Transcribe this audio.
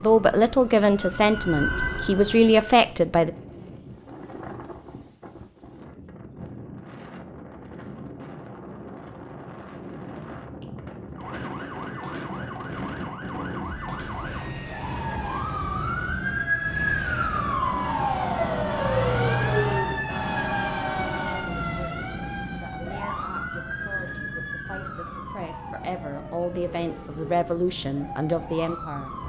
Though but little given to sentiment, he was really affected by the forever all the events of the Revolution and of the Empire.